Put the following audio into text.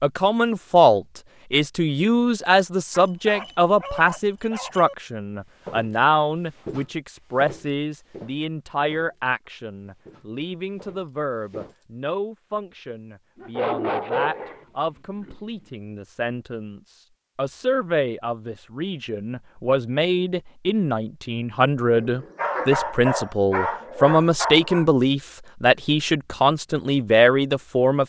A common fault is to use as the subject of a passive construction a noun which expresses the entire action, leaving to the verb no function beyond that of completing the sentence. A survey of this region was made in 1900. This principle, from a mistaken belief that he should constantly vary the form of